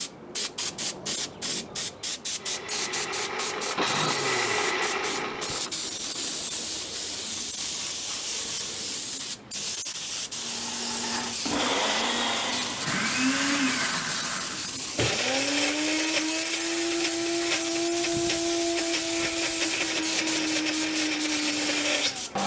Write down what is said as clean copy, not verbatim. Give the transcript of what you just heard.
(no speech)